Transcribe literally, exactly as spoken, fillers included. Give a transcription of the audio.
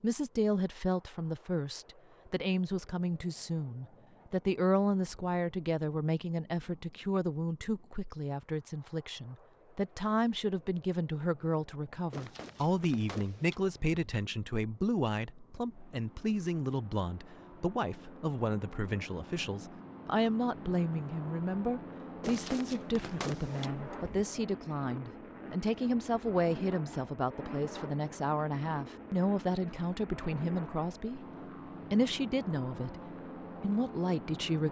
Missus Dale had felt from the first that Eames was coming too soon, that the Earl and the Squire together were making an effort to cure the wound too quickly after its infliction, that time should have been given to her girl to recover. All the evening Nicholas paid attention to a blue-eyed, plump and pleasing little blonde, the wife of one of the provincial officials. I am not blaming him, remember? These things are different with a man. But this he declined, and taking himself away, hid himself about the place for the next hour and a half. Know of that encounter between him and Crosbie? And if she did know of it, in what light did she regard